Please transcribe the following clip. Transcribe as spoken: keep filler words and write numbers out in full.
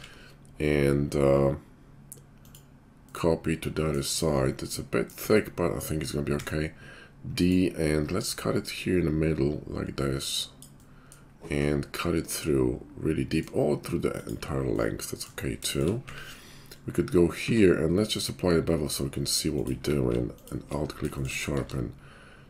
and uh, copy to the other side. It's a bit thick, but I think it's gonna be okay. D, and let's cut it here in the middle like this, and cut it through really deep, all through the entire length. That's okay too. We could go here and let's just apply a bevel so we can see what we're doing, and Alt click on sharpen.